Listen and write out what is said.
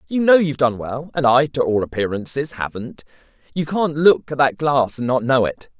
You know you've done well, and I, to all appearances, haven't. You can't look at that glass and not know it.